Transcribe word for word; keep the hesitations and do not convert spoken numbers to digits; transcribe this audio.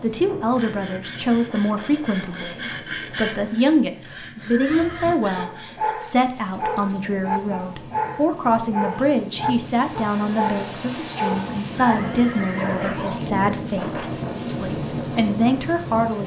The two elder brothers chose the more frequented ways, but the youngest, bidding them farewell, set out on the dreary road. Before crossing the bridge he sat down on the banks of the stream and sighed dismally over his sad fate, and thanked her heartily